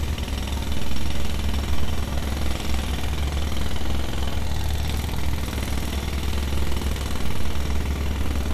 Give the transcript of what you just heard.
(no speech)